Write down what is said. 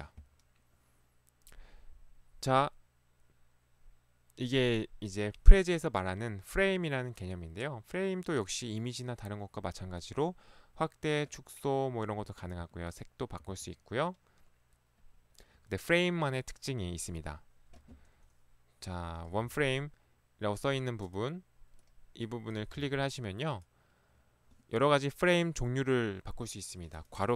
자, 이게 이제 프레즈에서 말하는 프레임이라는 개념인데요. 프레임도 역시 이미지나 다른 것과 마찬가지로 확대, 축소 뭐 이런 것도 가능하고요. 색도 바꿀 수 있고요. 근데 프레임만의 특징이 있습니다. 자, 원 프레임이라고 써 있는 부분, 이 부분을 클릭을 하시면요, 여러 가지 프레임 종류를 바꿀 수 있습니다. 괄호